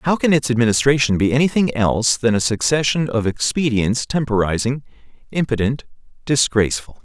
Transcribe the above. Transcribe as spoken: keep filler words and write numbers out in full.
How can its administration be anything else than a succession of expedients temporizing, impotent, disgraceful?